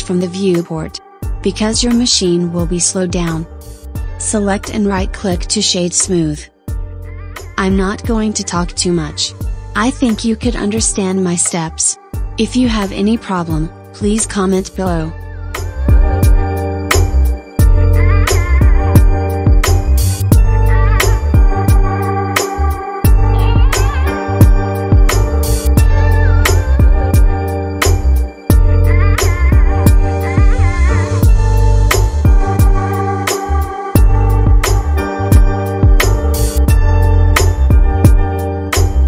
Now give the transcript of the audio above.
from the viewport, because your machine will be slowed down. Select and right-click to shade smooth. I'm not going to talk too much. I think you could understand my steps. If you have any problem, please comment below.